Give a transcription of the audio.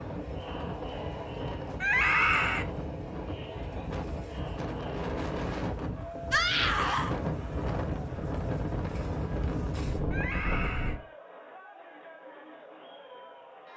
(no speech)